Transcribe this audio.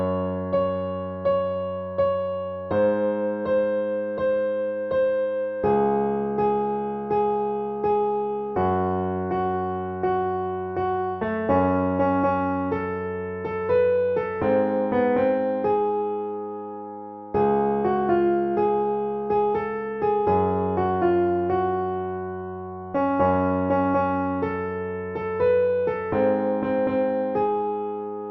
(no speech)